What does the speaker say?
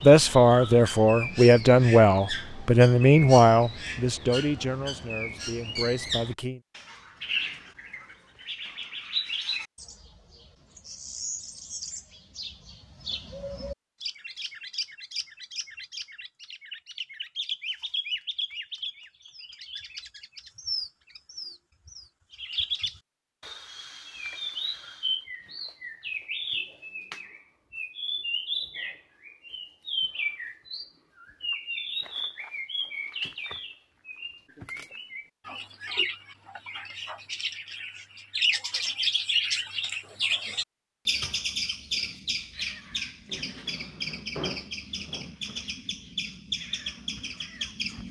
Thus far, therefore, we have done well, but in the meanwhile, this doughty general's nerves be embraced by the keen.